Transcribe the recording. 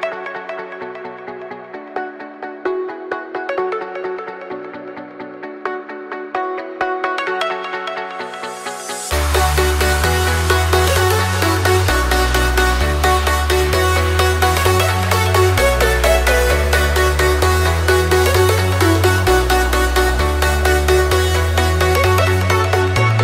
(no speech)